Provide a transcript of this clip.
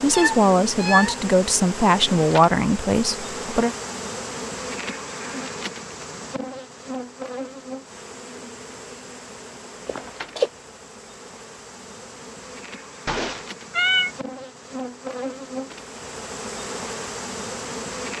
Mrs. Wallace had wanted to go to some fashionable watering place, but